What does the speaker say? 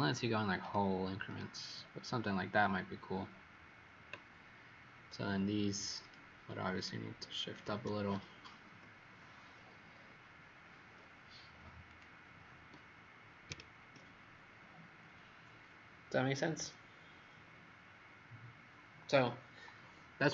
Unless you go in like whole increments, but something like that might be cool. So then these would obviously need to shift up a little. Does that make sense? So